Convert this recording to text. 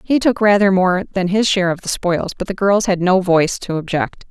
He took rather more than his share of the spoils, but the girls had no voice to object.